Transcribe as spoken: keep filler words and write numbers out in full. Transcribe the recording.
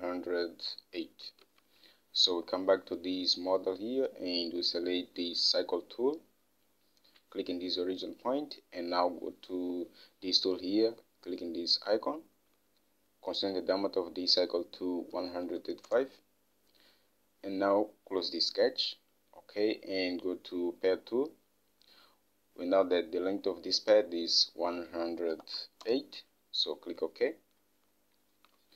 hundred eight. So we come back to this model here and we select the cycle tool, click in this origin point, and now go to this tool here, click in this icon, constrain the diameter of the cycle to one hundred thirty-five, and now close the sketch. Okay, and go to pad tool. We know that the length of this pad is one hundred eight, so click OK.